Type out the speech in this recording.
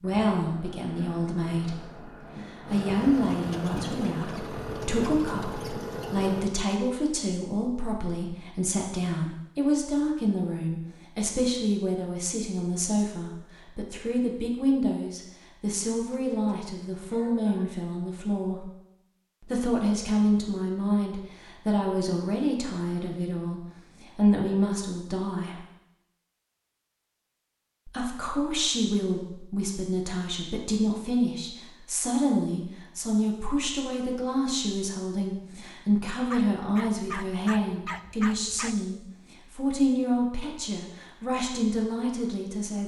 "Well," began the old maid, "a young lady once went out, took a cock, laid the table for two all properly, and sat down. It was dark in the room, especially where they were sitting on the sofa, but through the big windows the silvery light of the full moon fell on the floor. The thought has come into my mind that I was already tired of it all, and that we must all die." "Of course she will," whispered Natasha, but did not finish. Suddenly, Sonia pushed away the glass she was holding and covered her eyes with her hand. Finished singing, 14-year-old Petya rushed in delightedly to say